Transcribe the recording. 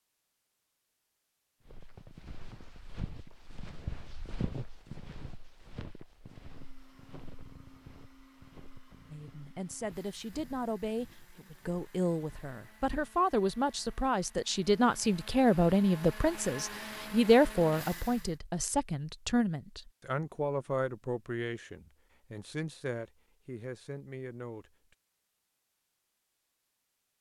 and said that if she did not obey, it would go ill with her. But her father was much surprised that she did not seem to care about any of the princes. He therefore appointed a second tournament. Unqualified appropriation, and since that he has sent me a note